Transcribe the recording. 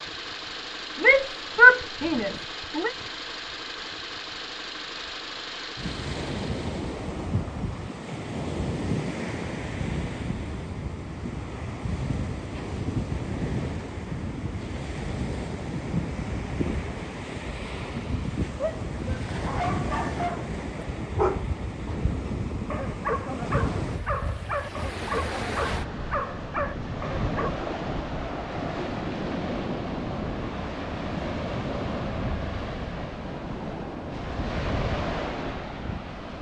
Mr. Penis.